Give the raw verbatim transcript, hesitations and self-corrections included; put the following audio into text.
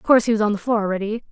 Of course, he was on the floor already.